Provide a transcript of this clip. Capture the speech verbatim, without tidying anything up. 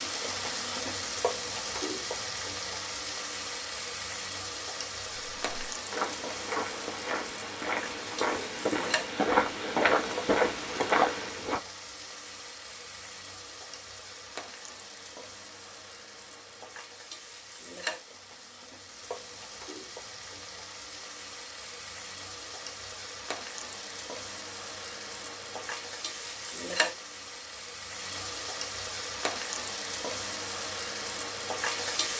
(no speech)